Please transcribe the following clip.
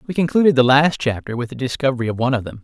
We concluded the last chapter with the discovery of one of them.